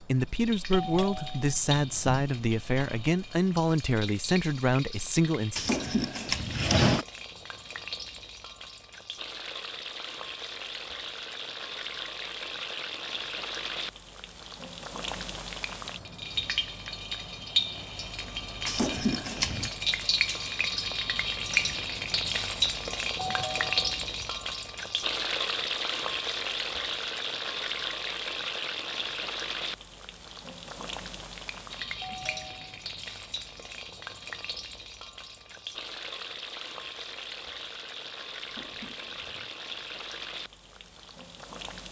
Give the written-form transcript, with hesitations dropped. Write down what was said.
In the Petersburg world, this sad side of the affair again involuntarily centered round a single incident.